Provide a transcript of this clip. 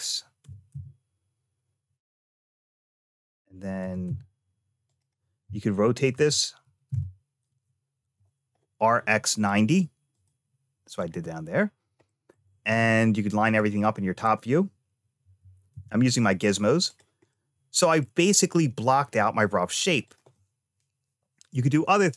x. And then you could rotate this RX 90. That's what I did down there. And you could line everything up in your top view. I'm using my gizmos. So I basically blocked out my rough shape. You could do other